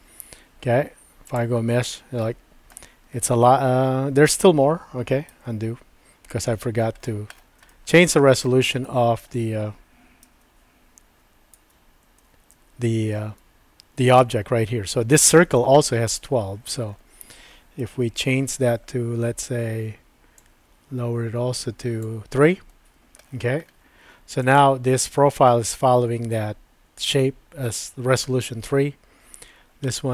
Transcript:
Okay, if I go mesh, like it's a lot. There's still more. Okay, undo, because I forgot to change the resolution of the object right here. So this circle also has 12. So if we change that to, let's say, lower it also to 3. Okay, so now this profile is following that shape as resolution 3. This one